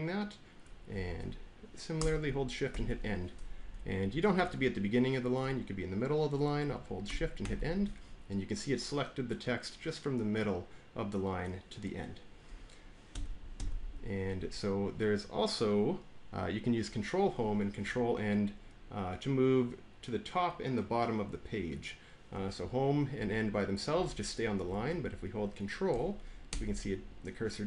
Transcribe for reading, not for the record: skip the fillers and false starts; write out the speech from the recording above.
that, and similarly hold shift and hit end. And you don't have to be at the beginning of the line, you could be in the middle of the line. I'll hold shift and hit end, and you can see it selected the text just from the middle of the line to the end. And so there's also, you can use Control Home and Control End to move to the top and the bottom of the page. So Home and End by themselves just stay on the line, but if we hold Control, we can see the cursor